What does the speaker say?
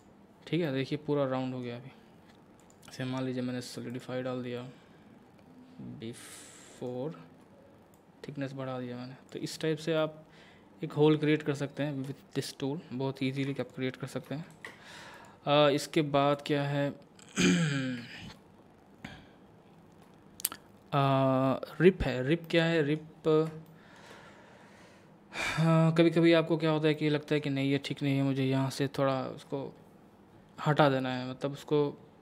ठीक है, देखिए पूरा राउंड हो गया। अभी से मान लीजिए मैंने सॉलिडिफाई डाल दिया, B4 थिकनेस बढ़ा दिया मैंने। तो इस टाइप से आप एक होल क्रिएट कर सकते हैं विद दिस टूल, बहुत इजीली आप क्रिएट कर सकते हैं। इसके बाद क्या है, रिप है। रिप क्या है, रिप कभी कभी आपको क्या होता है कि लगता है कि नहीं ये ठीक नहीं है, मुझे यहाँ से थोड़ा उसको हटा देना है, मतलब उसको